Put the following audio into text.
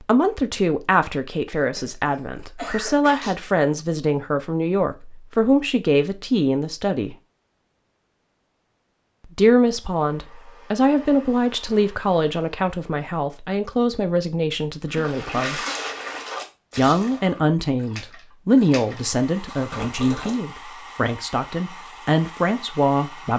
A month or two after Kate Ferris's advent, Priscilla had friends visiting her from New York, for whom she gave a tea in the study. Dear Miss Pond, as I have been obliged to leave college on account of my health, I enclose my resignation to the German Club. Young and untamed, lineal descendant of Eugene Field, Frank Stockton, and Francois Rabelais.